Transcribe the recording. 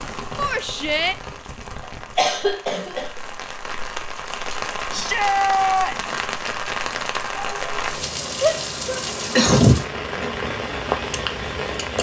Horseshit! Shit!